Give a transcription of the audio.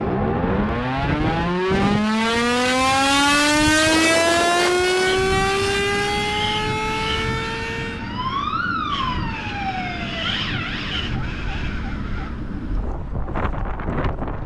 (no speech)